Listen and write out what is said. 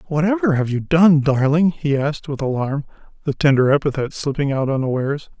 "Whatever have you done, darling?" he asked with alarm, the tender epithet slipping out unawares.